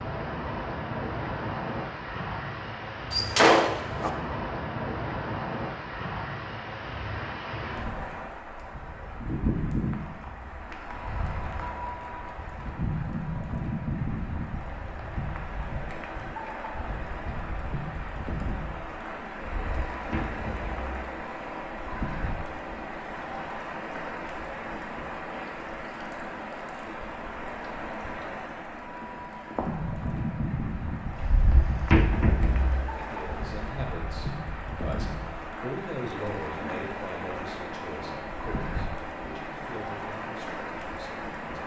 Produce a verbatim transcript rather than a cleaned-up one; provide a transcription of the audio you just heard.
But calling those laws made by legislature cause, which you can feel will be unrestricted from sovereignty.